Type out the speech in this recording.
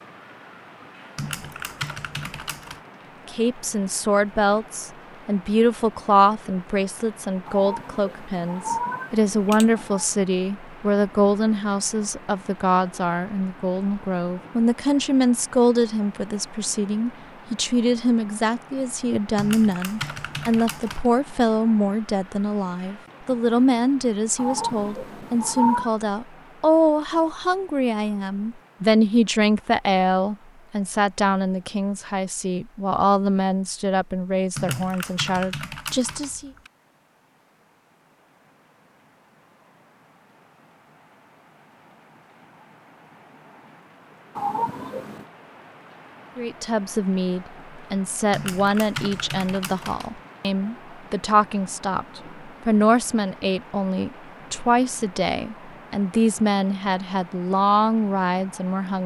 Capes and sword belts, and beautiful cloth and bracelets and gold cloak pins. It is a wonderful city, where the golden houses of the gods are in the golden grove. When the countryman scolded him for this proceeding, he treated him exactly as he had done the nun, and left the poor fellow more dead than alive. The little man did as he was told, and soon called out, "Oh, how hungry I am!" Then he drank the ale, and sat down in the king's high seat, while all the men stood up and raised their horns and shouted, just as he... great tubs of mead, and set one at each end of the hall. The talking stopped, for Norsemen ate only twice a day, and these men had had long rides and were hungry.